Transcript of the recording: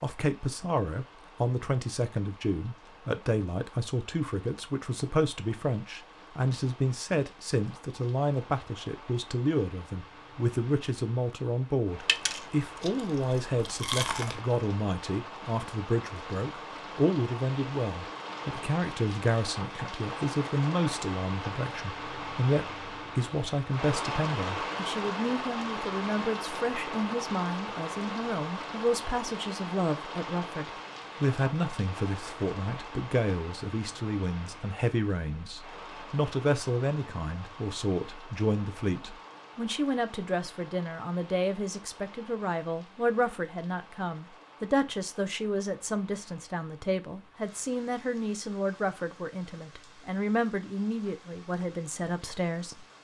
Off Cape Passaro, on the 22nd of June, at daylight I saw 2 frigates which were supposed to be French, and it has been said since that a line of battleship was to leeward of them, with the riches of Malta on board. If all the wise heads had left them to God Almighty after the bridge was broke, all would have ended well. But the character of the garrison at Capua is of the most alarming complexion, and yet is what I can best depend on. If she would meet him with the remembrance fresh in his mind, as in her own, of those passages of love at Rufford. We have had nothing for this fortnight but gales of easterly winds and heavy rains. Not a vessel of any kind or sort joined the fleet. When she went up to dress for dinner on the day of his expected arrival, Lord Rufford had not come. The Duchess, though she was at some distance down the table, had seen that her niece and Lord Rufford were intimate, and remembered immediately what had been said upstairs.